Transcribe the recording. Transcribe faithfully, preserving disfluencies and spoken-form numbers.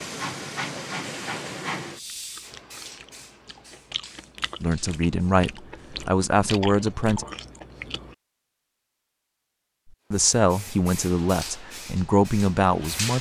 Learned to read and write. I was afterwards apprenticed. The cell, he went to the left, and groping about was much